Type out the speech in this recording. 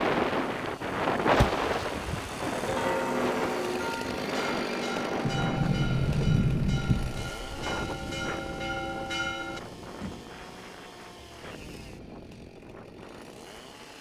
(no speech)